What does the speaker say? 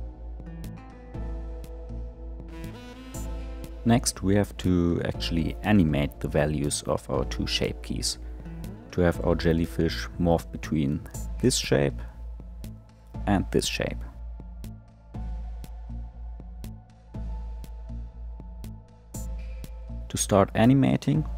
Next, we have to actually animate the values of our two shape keys to have our jellyfish morph between this shape and this shape. To start animating,